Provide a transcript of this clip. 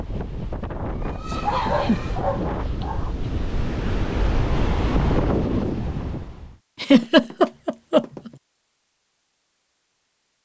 (no speech)